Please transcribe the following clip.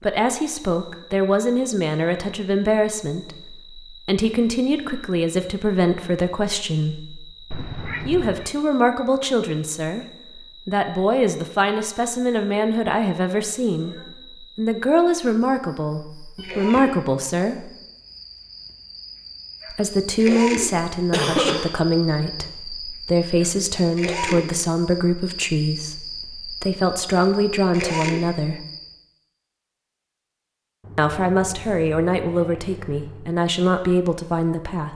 But as he spoke, there was in his manner a touch of embarrassment, and he continued quickly as if to prevent further question. "You have 2 remarkable children, sir. That boy is the finest specimen of manhood I have ever seen, and the girl is remarkable, sir." As the 2 men sat in the hush of the coming night, their faces turned toward the somber group of trees, they felt strongly drawn to one another. "Now, for I must hurry, or night will overtake me, and I shall not be able to find the path."